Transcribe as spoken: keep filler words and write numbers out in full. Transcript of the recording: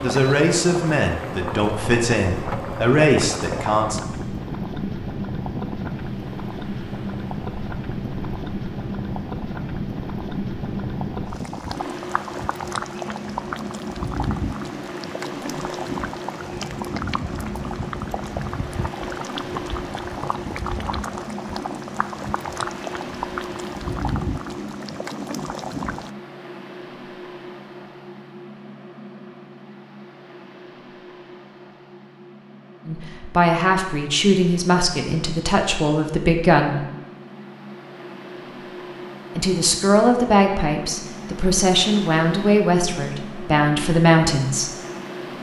There's a race of men that don't fit in, a race that can't. By a half-breed shooting his musket into the touch hole of the big gun. And to the skirl of the bagpipes, the procession wound away westward, bound for the mountains.